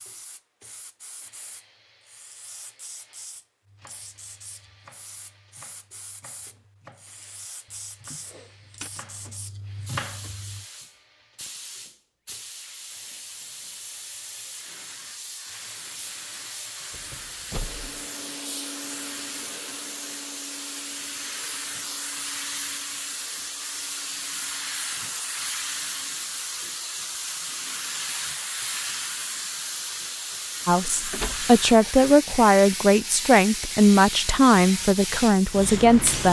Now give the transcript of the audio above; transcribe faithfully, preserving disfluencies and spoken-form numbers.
House, a trip that required great strength and much time, for the current was against them.